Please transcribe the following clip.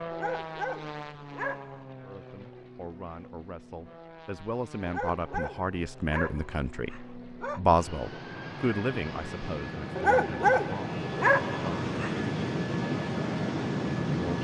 or run or wrestle, as well as a man brought up in the hardiest manner in the country. Boswell. Good living, I suppose.